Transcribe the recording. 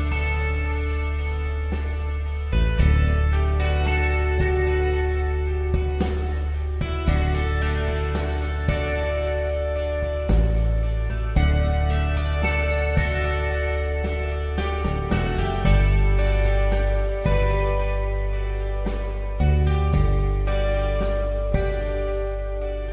(no speech)